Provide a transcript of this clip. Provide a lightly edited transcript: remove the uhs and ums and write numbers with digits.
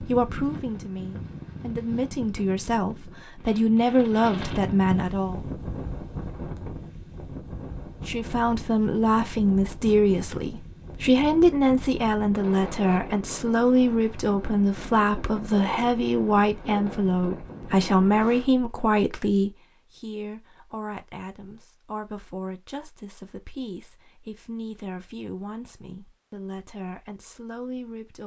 You are proving to me, and admitting to yourself, that you never loved that man at all." She found them laughing mysteriously. She handed Nancy Ellen the letter and slowly ripped open the flap of the heavy white envelope. "I shall marry him quietly, here or at Adams, or before a justice of the peace, if neither of you wants me." The letter and slowly ripped